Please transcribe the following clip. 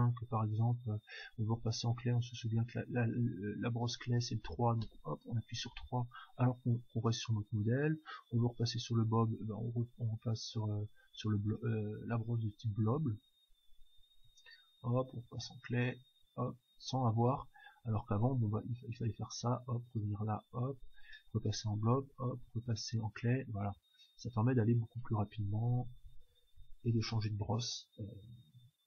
que par exemple on veut repasser en clé, on se souvient que la brosse clé c'est le 3, donc hop, on appuie sur 3 alors qu'on reste sur notre modèle. On veut repasser sur le bob, ben on repasse sur la brosse de type blob. Hop, on passe en clé, hop, sans avoir, alors qu'avant bon, bah, il fallait faire ça, hop, revenir là, hop, repasser en blob, hop, repasser en clé, voilà. Ça permet d'aller beaucoup plus rapidement et de changer de brosse